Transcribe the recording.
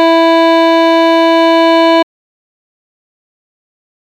(no speech)